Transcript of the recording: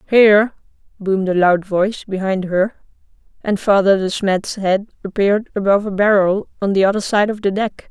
"Here!" boomed a loud voice behind her, and Father De Smet's head appeared above a barrel on the other side of the deck.